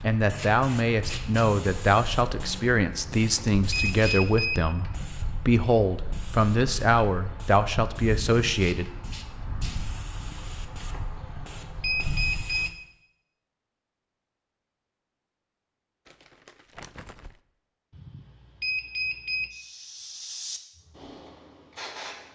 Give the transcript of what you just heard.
and that thou mayest know that thou shalt experience these things together with them. Behold, from this hour thou shalt be associated